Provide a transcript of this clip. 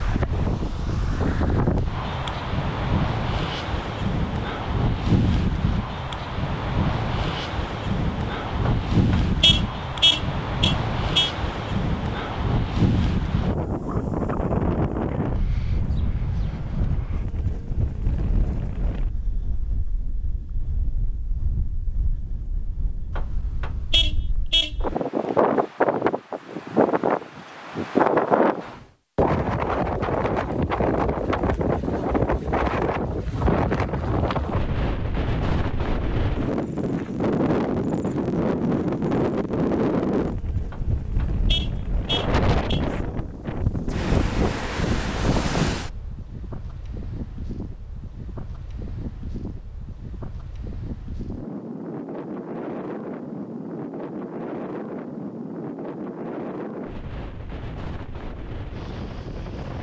(no speech)